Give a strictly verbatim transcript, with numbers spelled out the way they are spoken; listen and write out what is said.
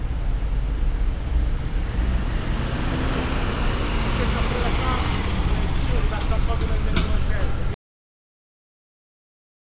(no speech)